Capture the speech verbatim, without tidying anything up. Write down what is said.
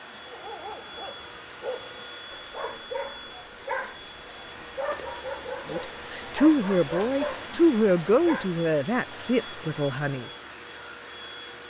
To her, boy, to her, go to her, that's it, little honey.